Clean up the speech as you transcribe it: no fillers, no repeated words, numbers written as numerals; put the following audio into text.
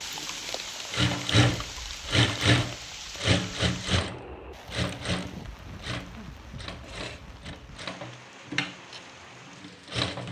(no speech)